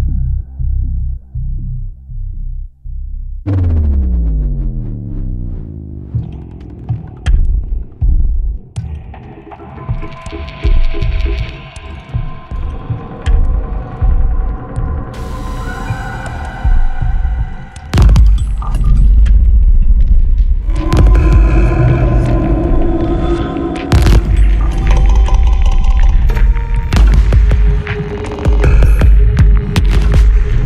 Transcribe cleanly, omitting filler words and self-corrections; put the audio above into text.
(no speech)